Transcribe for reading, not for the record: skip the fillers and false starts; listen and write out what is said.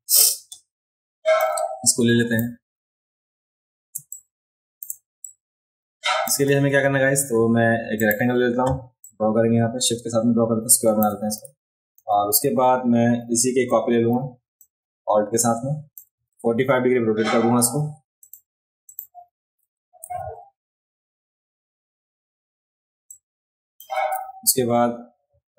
इसको ले लेते हैं। इसके लिए हमें क्या करना है गाइस, तो मैं एक रेक्टेंगल ले लेता हूँ, ड्रॉ करेंगे यहाँ पे, शिफ्ट के साथ में ड्रॉ करते हैं, स्क्वायर बना लेते हैं इसको। और उसके बाद मैं इसी के कॉपी ले लूँगा ऑल्ट के साथ में, 45 डिग्री रोटेट कर दूंगा इसको। उसके बाद